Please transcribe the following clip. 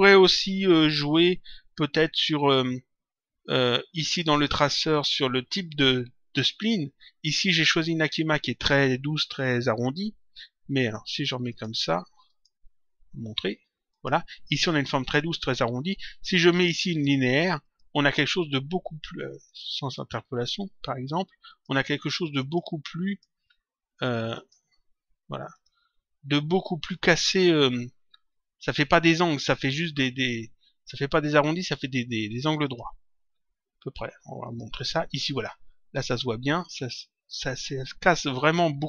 pourrait aussi jouer peut-être sur ici dans le traceur sur le type de spline. Ici j'ai choisi une Akima qui est très douce, très arrondie, mais alors si je remets comme ça, montrer, voilà, ici on a une forme très douce, très arrondie. Si je mets ici une linéaire, on a quelque chose de beaucoup plus, sans interpolation par exemple, on a quelque chose de beaucoup plus voilà, de beaucoup plus cassé. Ça fait pas des angles, ça fait juste ça fait pas des arrondis, ça fait des angles droits. À peu près, on va montrer ça ici, voilà. Là ça se voit bien, ça casse vraiment beaucoup.